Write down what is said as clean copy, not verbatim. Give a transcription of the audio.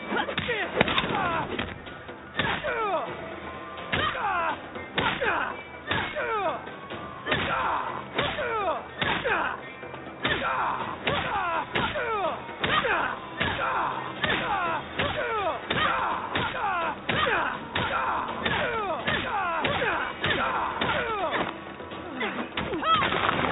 (no speech)